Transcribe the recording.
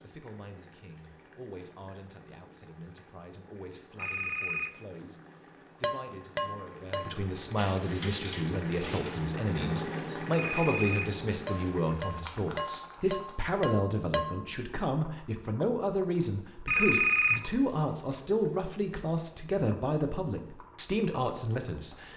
The fickle-minded king, always ardent at the outset of an enterprise and always flagging before its close, divided, moreover, between the smiles of his mistresses and the assaults of his enemies, might probably have dismissed the New World from his thoughts. This parallel development should come, if for no other reason, because the two arts are still roughly classed together by the public. Esteemed arts and letters